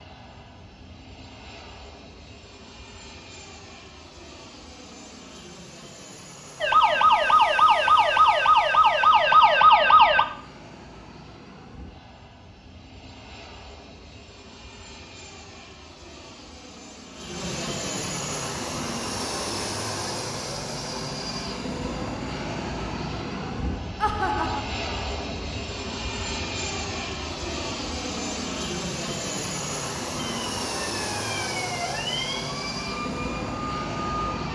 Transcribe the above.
(no speech)